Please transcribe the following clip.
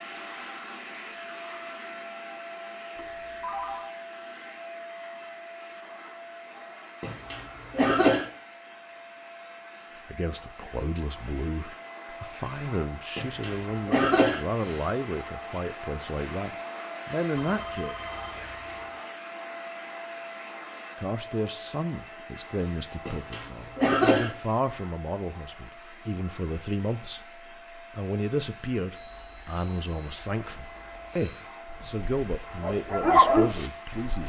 Against a cloudless blue, the fire and shooting and running is rather lively for a quiet place like that. Then in that case, Carstairs' son, exclaimed Mr. Poplethorne, far from a model husband, even for the 3 months. And when he disappeared, Anne was almost thankful. Hey, Sir Gilbert can make what disposal he pleases